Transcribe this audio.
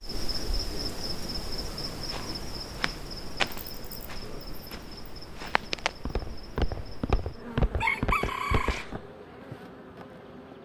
(no speech)